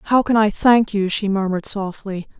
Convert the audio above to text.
"How can I thank you?" she murmured softly.